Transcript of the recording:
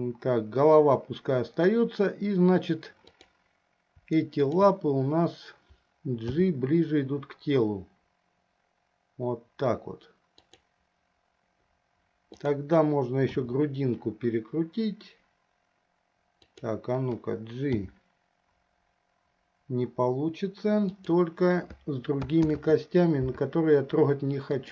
Так, голова пускай остается. И значит, эти лапы у нас G ближе идут к телу. Вот так вот. Тогда можно еще грудинку перекрутить. Так, а ну-ка, G. Не получится, только с другими костями, на которые я трогать не хочу.